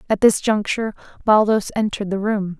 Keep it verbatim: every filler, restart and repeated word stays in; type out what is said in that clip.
At this juncture, Baldos entered the room.